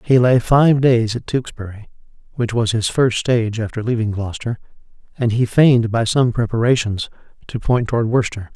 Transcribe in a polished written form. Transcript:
He lay 5 days at Tewkesbury, which was his first stage after leaving Gloucester, and he feigned by some preparations to point toward Worcester.